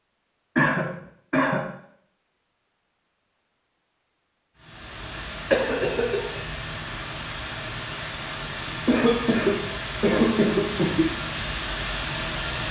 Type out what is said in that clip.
(no speech)